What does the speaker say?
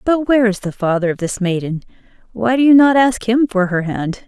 But where is the father of this maiden? Why do you not ask him for her hand?"